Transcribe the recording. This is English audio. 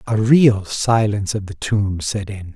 A real silence of the tomb set in.